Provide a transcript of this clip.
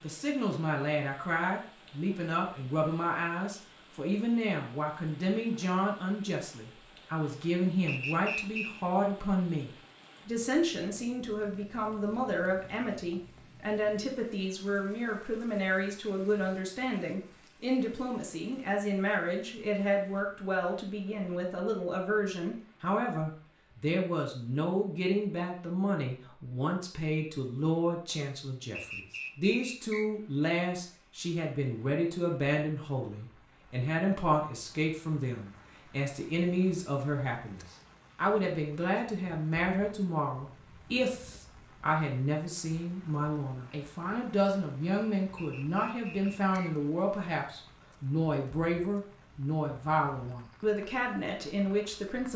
"The signals, my lad," I cried, leaping up and rubbing my eyes; for even now, while condemning John unjustly, I was giving him right to be hard upon me. Dissension seemed to have become the mother of amity, and antipathies were mere preliminaries to a good understanding. In diplomacy, as in marriage, it had worked well to begin with a little aversion. However, there was no getting back the money once paid to Lord Chancellor Jeffreys. These two last she had been ready to abandon wholly, and had in part escaped from them, as the enemies of her happiness. I would have been glad to have married her to morrow, if I had never seen my Lorna. A finer dozen of young men could not have been found in the world perhaps, nor a braver, nor a viler one. With a cabinet in which the principal